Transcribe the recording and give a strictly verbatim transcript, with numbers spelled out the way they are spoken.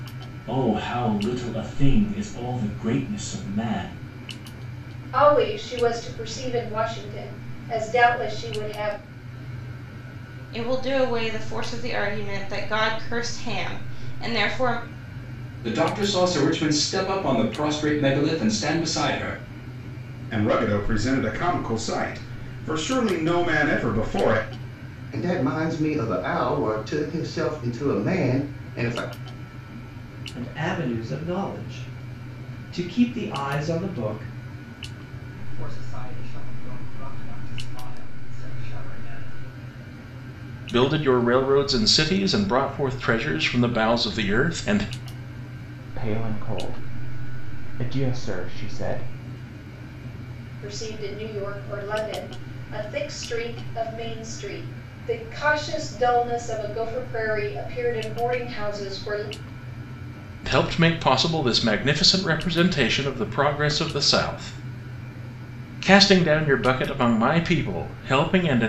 Oh, how little a thing is all the greatness of man. Always she was to perceive in Washington, as doubtless she would have. It will do away the force of the argument that God cursed Ham, and therefore... The doctor saw Sir Richmond step up on the prostrate megalith and stand beside her. And Ruggedo presented a comical sight, for surely no man ever before it. And that reminds me of an owl who took himself into a man, and it's like... And avenues of knowledge. To keep the eyes on the book. For society shall have grown corrupt enough to smile, said shuddering at it. Builded your railroads and cities, and brought forth treasures from the bowels of the earth, and... Pale and cold. Adieu, sir, she said. Perceived in New York or London, a thick streak of Main Street. The cautious dullness of a Gopher Prairie appeared in boarding houses where... helped make possible this magnificent representation of the progress of the South. Casting down your bucket among my people, helping and